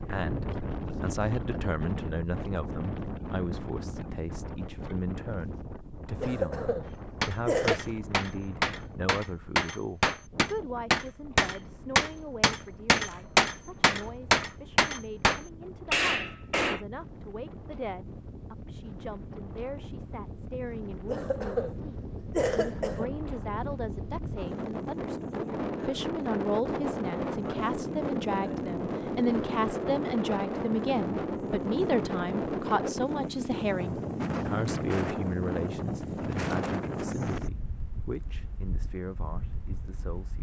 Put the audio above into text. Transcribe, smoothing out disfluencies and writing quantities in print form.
and, as I had determined to know nothing of them, I was forced to taste each of them in turn, to feed on them, to have for a season, indeed, no other food at all. The good wife was in bed, snoring away for dear life, when such a noise as the fisherman made coming into the house was enough to wake the dead. Up she jumped, and there she sat staring and winking in her sleep, and with her brains as addled as a duck's eggs in a thunderstorm. The fisherman unrolled his nets, and cast them and dragged them, and then cast them and dragged them again, but neither time caught so much as a herring. In our sphere of human relations, it is imaginative sympathy, which, in the sphere of art, is the sole secret.